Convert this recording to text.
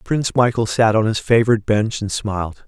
Prince Michael sat on his favorite bench and smiled.